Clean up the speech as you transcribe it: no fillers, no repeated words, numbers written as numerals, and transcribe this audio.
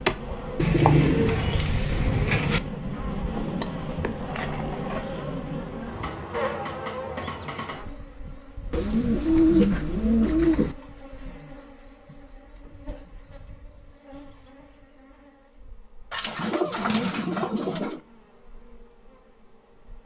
(no speech)